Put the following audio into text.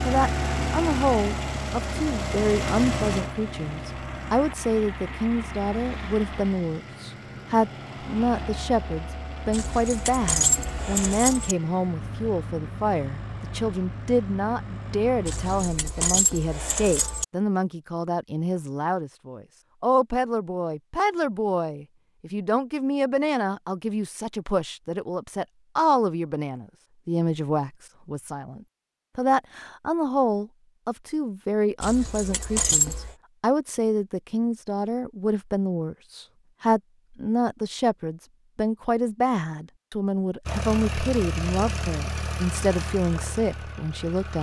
and that, on the whole, of two very unpleasant creatures, I would say that the king's daughter would have been the worst, had not the shepherds been quite as bad. When the man came home with fuel for the fire, the children did not dare to tell him that the monkey had escaped. Then the monkey called out in his loudest voice, "Oh, peddler boy, if you don't give me a banana, I'll give you such a push that it will upset all of your bananas." The image of wax was silent. So that, on the whole, of two very unpleasant creatures, I would say that the king's daughter would have been the worst, had not the shepherds been quite as bad. The woman would have only pitied and loved her, instead of feeling sick when she looked at her.